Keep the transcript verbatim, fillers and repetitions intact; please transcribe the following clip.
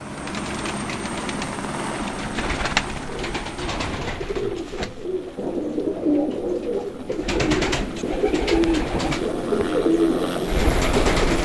(no speech)